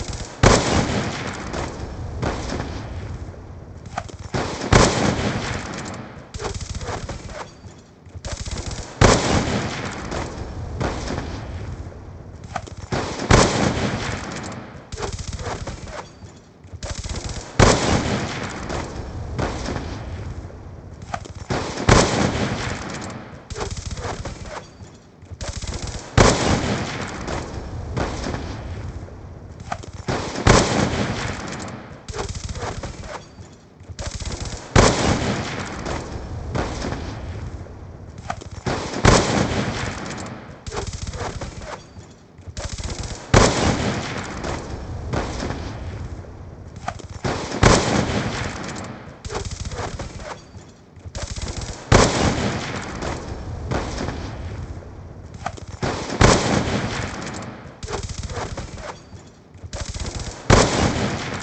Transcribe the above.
(no speech)